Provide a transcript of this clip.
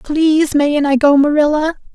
Please, mayn't I go, Marilla?